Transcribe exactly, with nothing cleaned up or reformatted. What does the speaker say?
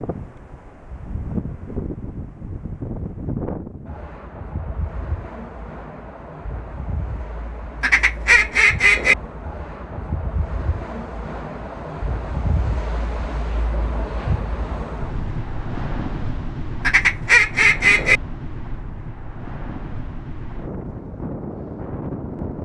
(no speech)